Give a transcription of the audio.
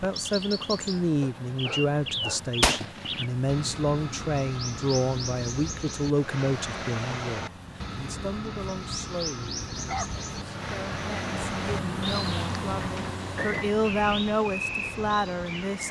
About 7 o'clock in the evening we drew out of the station, an immense long train drawn by a weak little locomotive being work, and stumbled along slowly. For ill thou knowest to flatter in this